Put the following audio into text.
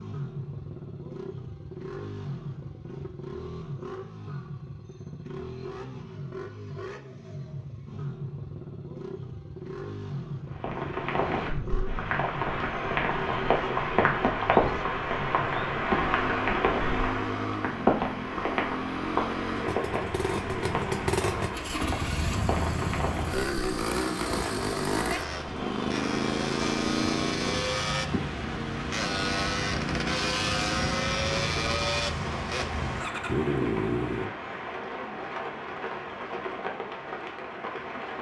(no speech)